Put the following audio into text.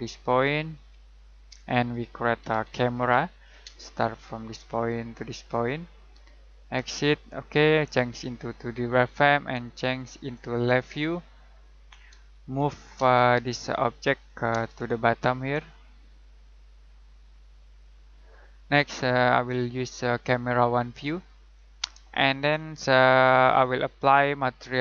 this point, and we create a camera. Start from this point to this point. Exit. Okay, change into 2D wireframe and change into left view. Move this object to the bottom here. Next, I will use camera 1 view, and then I will apply material